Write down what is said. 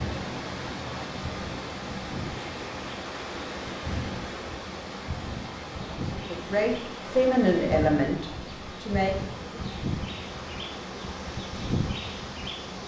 A great feminine element to make